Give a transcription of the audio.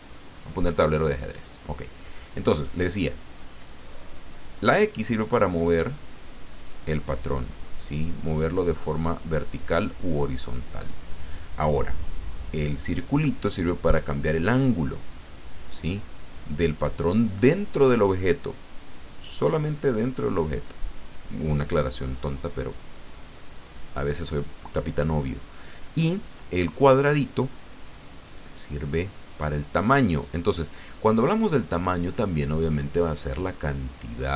Voy a poner tablero de ajedrez. Ok. Entonces, le decía, la X sirve para mover el patrón, ¿sí? Moverlo de forma vertical u horizontal. Ahora, el circulito sirve para cambiar el ángulo, ¿sí? Del patrón dentro del objeto, solamente dentro del objeto. Una aclaración tonta, pero a veces soy capitán obvio. Y el cuadradito sirve para el tamaño. Entonces, cuando hablamos del tamaño, también obviamente va a ser la cantidad